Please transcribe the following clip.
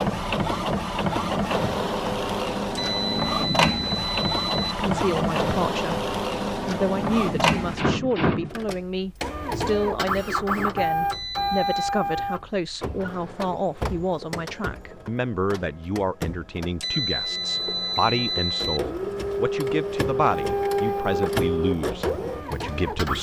Conceal my departure, and though I knew that he must surely be following me, still I never saw him again, never discovered how close or how far off he was on my track. Remember that you are entertaining two guests, body and soul. What you give to the body, you presently lose. What you give to the